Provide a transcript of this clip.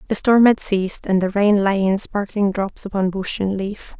The storm had ceased, and the rain lay in sparkling drops upon bush and leaf.